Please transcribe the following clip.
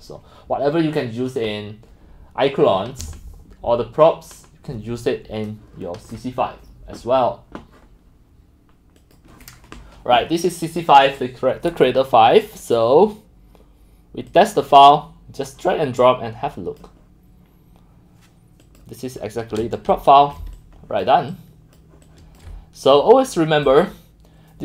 So whatever you can use in Icrons, all the props, you can use it in your CC5 as well. Right, this is CC5, the Character Creator 5. So we test the file, just drag and drop and have a look. This is exactly the prop file. Right, done. So always remember,